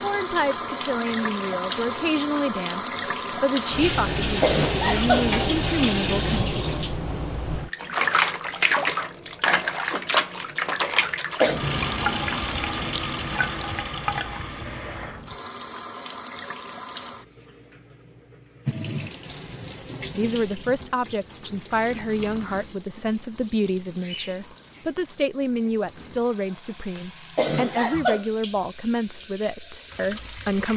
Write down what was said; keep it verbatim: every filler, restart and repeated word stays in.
Hornpipes, cotillions, and reels were occasionally danced, but the chief occupation of the evening was the interminable country dance. These were the first objects which inspired her young heart with a sense of the beauties of nature. But the stately minuet still reigned supreme, and every regular ball commenced with it. Her uncomfortable